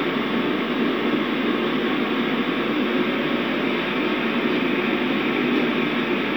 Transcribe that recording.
(no speech)